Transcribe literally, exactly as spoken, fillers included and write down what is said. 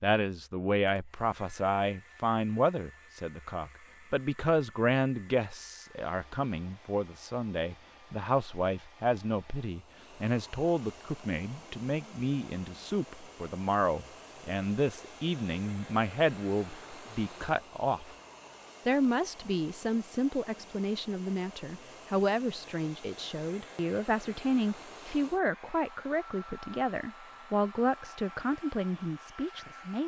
"That is the way I prophesy fine weather," said the Cock; "but because grand guests are coming for the Sunday, the housewife has no pity, and has told the cookmaid to make me into soup for the morrow, and this evening my head will be cut off." There must be some simple explanation of the matter, however strange it showed, of ascertaining if he were quite correctly put together. While Gluck stood contemplating him in speechless amazement.